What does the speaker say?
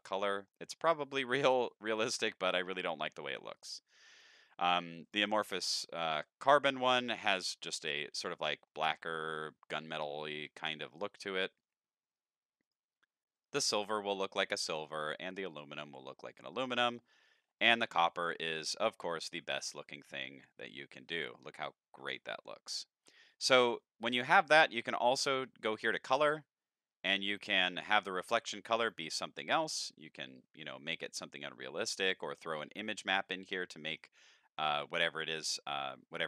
color. It's probably realistic, but I really don't like the way it looks. The amorphous carbon one has just a sort of like blacker gunmetal-y kind of look to it. The silver will look like a silver, and the aluminum will look like an aluminum. And the copper is, of course, the best looking thing that you can do. Look how great that looks. So when you have that, you can also go here to color, and you can have the reflection color be something else. You can, make it something unrealistic, or throw an image map in here to make whatever it is, whatever